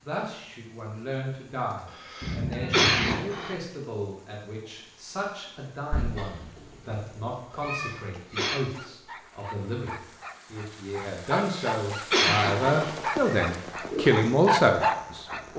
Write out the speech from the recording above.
Thus should one learn to die, and there should be no festival at which such a dying one doth not consecrate the oaths of the living. If ye have done so, however, till then, kill him also.